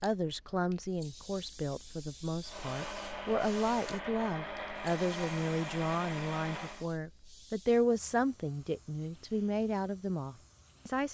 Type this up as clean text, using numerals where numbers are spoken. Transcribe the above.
Others, clumsy and coarse-built for the most part, were alight with love. Others were merely drawn and lined with work. But there was something, Dick knew, to be made out of them all.